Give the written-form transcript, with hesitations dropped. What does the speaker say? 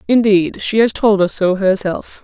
Indeed, she has told us so herself.